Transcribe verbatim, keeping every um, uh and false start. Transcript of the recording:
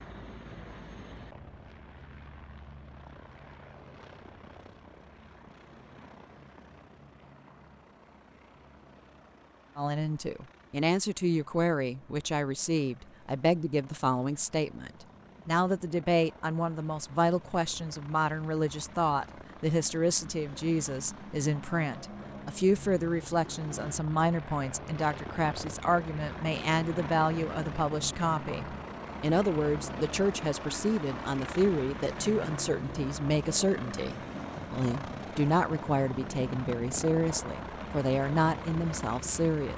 Calling in two. In answer to your query, which I received, I beg to give the following statement. Now that the debate on one of the most vital questions of modern religious thought, the historicity of Jesus, is in print, a few further reflections on some minor points in Doctor Crapsey's argument may add to the value of the published copy. In other words, the church has proceeded on the theory that two uncertainties make a certainty. Do not require to be taken very seriously, for they are not in themselves serious.